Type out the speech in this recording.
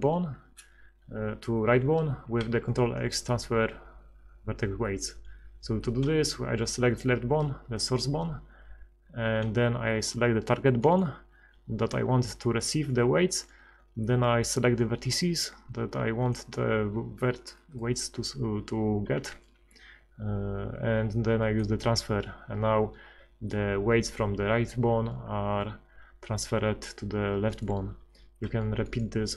bone to right bone with the Control X transfer vertex weights. So to do this, I just select left bone, the source bone, and then I select the target bone that I want to receive the weights. Then I select the vertices that I want the weights to get, and then I use the transfer, and now the weights from the right bone are transferred to the left bone. You can repeat this